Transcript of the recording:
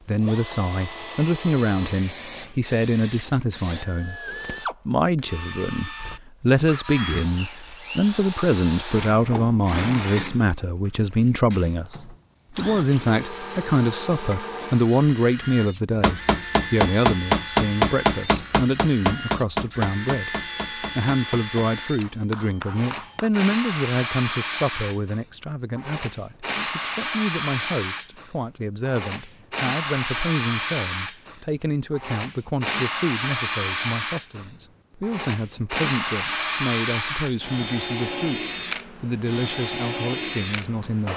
Then with a sigh, and looking around him, he said in a dissatisfied tone, "My children, let us begin, and for the present put out of our minds this matter which has been troubling us." It was, in fact, a kind of supper, and the one great meal of the day, the only other meals being breakfast, and at noon a crust of brown bread, a handful of dried fruit, and a drink of milk. Then remembering that I had come to supper with an extravagant appetite, it struck me that my host, quietly observant, had, when proposing terms, taken into account the quantity of food necessary for my sustenance. We also had some pleasant drinks, made, I suppose, from the juices of fruits, but the delicious alcoholic sting was not in them.